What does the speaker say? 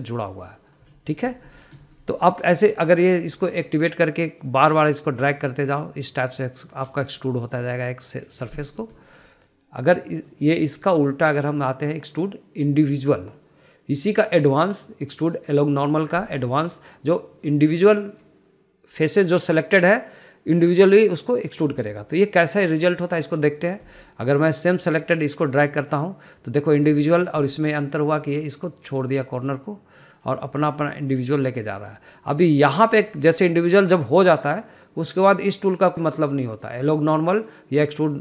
जुड़ा हुआ है, ठीक है। तो आप ऐसे अगर ये इसको एक्टिवेट करके बार बार इसको ड्रैग करते जाओ, इस टाइप से आपका एक्सट्रूड होता जाएगा एक सरफेस को। अगर ये इसका उल्टा अगर हम आते हैं एक्सट्रूड इंडिविजुअल, इसी का एडवांस एक्सट्रूड एलोंग नॉर्मल का एडवांस, जो इंडिविजुअल फेसेस जो सेलेक्टेड है इंडिविजुअली उसको एक्सट्रूड करेगा। तो ये कैसा रिजल्ट होता है इसको देखते हैं। अगर मैं सेम सेलेक्टेड इसको ड्रैग करता हूँ तो देखो इंडिविजुअल, और इसमें अंतर हुआ कि ये इसको छोड़ दिया कॉर्नर को और अपना अपना इंडिविजुअल लेके जा रहा है। अभी यहाँ पे जैसे इंडिविजुअल जब हो जाता है उसके बाद इस टूल का मतलब नहीं होता है, एलोंग नॉर्मल या एक्सट्रूड